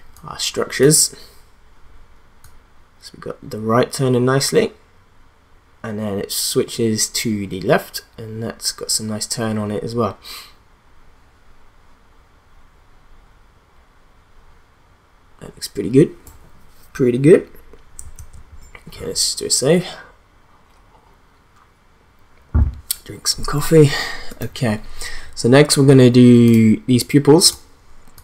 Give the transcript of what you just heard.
our structures. So we've got the right turning nicely, and then it switches to the left, and that's got some nice turn on it as well. That looks pretty good. Pretty good. Okay, let's just do a save. Drink some coffee. Okay, so next we're going to do these pupils.